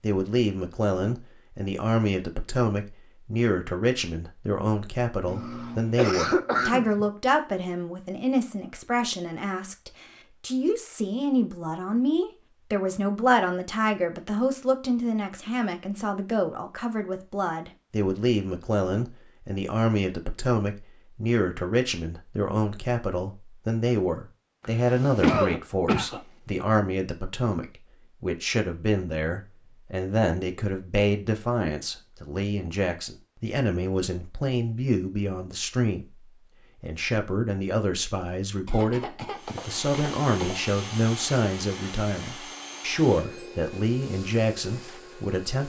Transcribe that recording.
It would leave McClellan and the Army of the Potomac nearer to Richmond, their own capital, than they were. Tiger looked up at him with an innocent expression and asked, "Do you see any blood on me?" There was no blood on the tiger, but the host looked into the next hammock and saw the goat all covered with blood. It would leave McClellan and the Army of the Potomac nearer to Richmond, their own capital, than they were. They had another great force, the Army of the Potomac, which should have been there, and then they could have bade defiance to Lee and Jackson. The enemy was in plain view beyond the stream, and Shepard and the other spies reported that the Southern army showed no signs of retiring. Sure that Lee and Jackson would attempt